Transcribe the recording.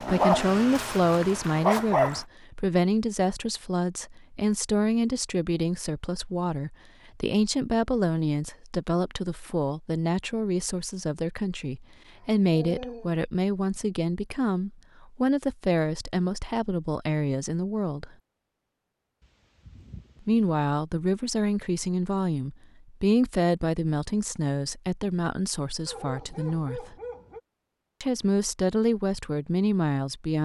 by controlling the flow of these mighty rivers, preventing disastrous floods, and storing and distributing surplus water, the ancient Babylonians developed to the full the natural resources of their country, and made it, what it may once again become, one of the fairest and most habitable areas in the world. Meanwhile, the rivers are increasing in volume, being fed by the melting snows at their mountain sources far to the north. It has moved steadily westward many miles beyond